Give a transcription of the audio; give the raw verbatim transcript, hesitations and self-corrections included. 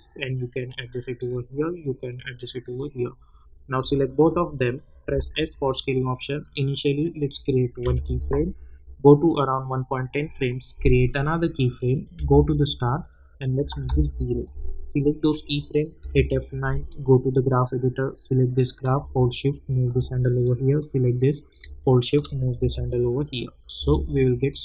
and you can adjust it over here, you can adjust it over here. Now select both of them, press S for scaling option. Initially let's create one keyframe, go to around one point one zero frames, create another keyframe, go to the start and let's make this zero. Select those keyframes, hit F nine, go to the graph editor, select this graph, hold shift, move this handle over here, select this, hold shift, move this handle over here. So we will get